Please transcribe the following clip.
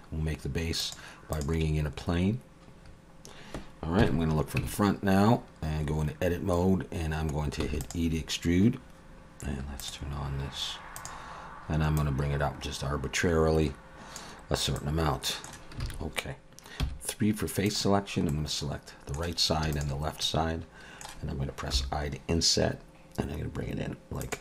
We'll make the base by bringing in a plane. All right, I'm going to look from the front now and go into edit mode, and I'm going to hit E to extrude. And let's turn on this. And I'm going to bring it up just arbitrarily a certain amount. Okay. 3 for face selection. I'm going to select the right side and the left side. And I'm going to press I to inset. And I'm going to bring it in like